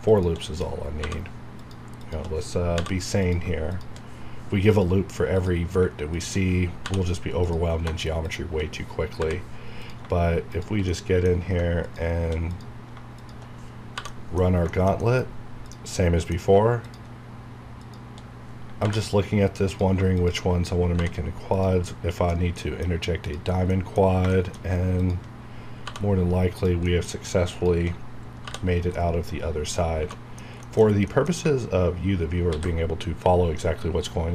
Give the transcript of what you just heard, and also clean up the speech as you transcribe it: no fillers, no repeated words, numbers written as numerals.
4 loops is all I need. Let's be sane here. If we give a loop for every vert that we see, we'll just be overwhelmed in geometry way too quickly. But if we just get in here and run our gauntlet, same as before, I'm just looking at this, wondering which ones I want to make into quads, if I need to interject a diamond quad, and more than likely we have successfully made it out of the other side. For the purposes of you, the viewer, being able to follow exactly what's going